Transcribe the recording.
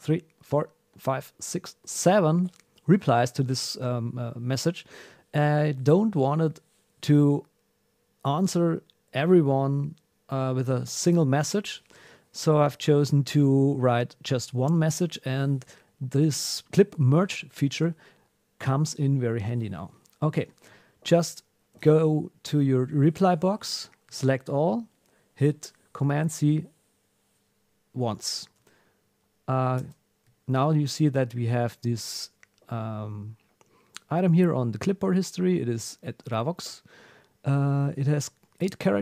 3, 4, 5, 6, 7 replies to this message. I don't want it to answer everyone with a single message. So I've chosen to write just one message, and this clip merge feature comes in very handy now. Okay, just go to your reply box, select all, hit Command-C once. Now you see that we have this item here on the clipboard history. It is at Ravox. It has 8 characters.